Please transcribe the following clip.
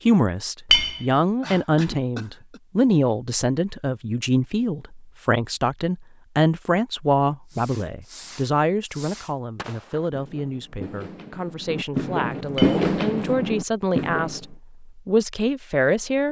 humorist, young and untamed, lineal descendant of Eugene Field, Frank Stockton, and Francois Rabelais, desires to run a column in a Philadelphia newspaper. Conversation flagged a little, and Georgie suddenly asked, "Was Kate Ferris here?"